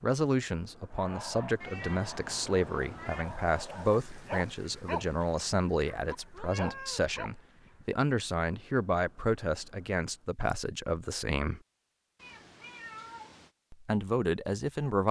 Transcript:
Resolutions upon the subject of domestic slavery having passed both branches of the General Assembly at its present session, the undersigned hereby protest against the passage of the same. And voted as if in bravado.